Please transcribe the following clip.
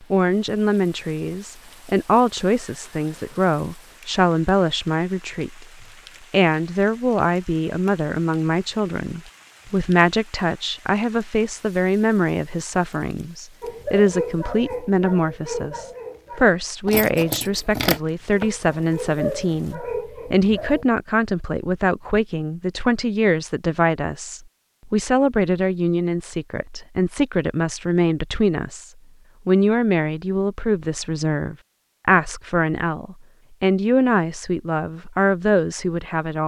orange and lemon trees, and all choicest things that grow, shall embellish my retreat. And there will I be a mother among my children. With magic touch I have effaced the very memory of his sufferings. It is a complete metamorphosis. First, we are aged respectively 37 and 17, and he could not contemplate without quaking the 20 years that divide us. We celebrated our union in secret, and secret it must remain between us. When you are married, you will approve this reserve. Ask for an L. And you and I, sweet love, are of those who would have it all.